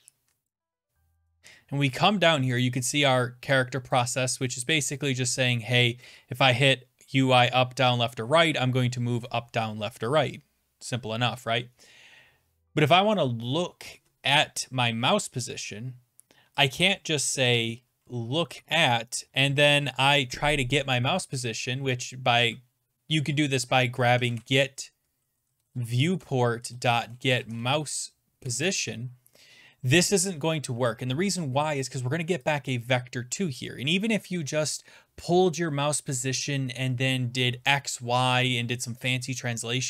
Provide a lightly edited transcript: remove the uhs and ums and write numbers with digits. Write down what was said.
And we come down here, you can see our character process, which is basically just saying, hey, if I hit UI up, down, left, or right, I'm going to move up, down, left, or right. Simple enough, right? But if I want to look at my mouse position, I can't just say look at, and then I try to get my mouse position, which you can do this by grabbing get viewport.get mouse position. This isn't going to work. And the reason why is because we're going to get back a vector2 here. And even if you just pulled your mouse position and then did X, Y, and did some fancy translation,